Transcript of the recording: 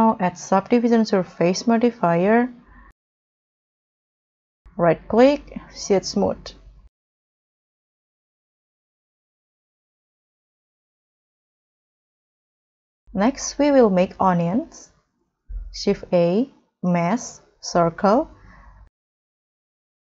Now at subdivision surface modifier, right click, Seed Smooth. Next we will make onions. Shift A, Mesh, Circle.